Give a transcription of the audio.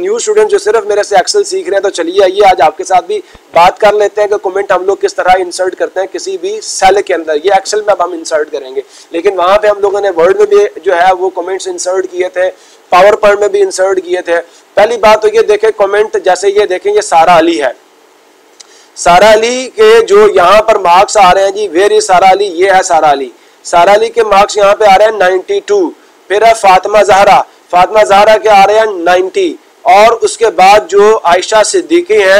New student जो सिर्फ मेरे से एक्सेल सीख रहे हैं, तो चलिए आइए आज आपके साथ भी बात कर लेते हैं कि कमेंट हम लोग किस तरह इंसर्ट करते हैं किसी भी सेल के अंदर। ये एक्सेल में अब हम इंसर्ट करेंगे, लेकिन वहां पे हम लोगों ने वर्ड में भी जो है वो कमेंट्स इंसर्ट किए थे, पावर पॉइंट में भी इंसर्ट किए थे। पहली बात तो ये देखें कमेंट, जैसे ये देखें ये सारा अली है, सारा अली के जो यहाँ पर मार्क्स आ रहे हैं जी, वेयर इज सारा अली, ये है सारा अली। सारा अली के मार्क्स यहाँ पे आ रहे हैं 92। फिर है फातिमा ज़हरा, फातिमा ज़हरा के आ रहे हैं 90। और उसके बाद जो आयशा सिद्दीकी हैं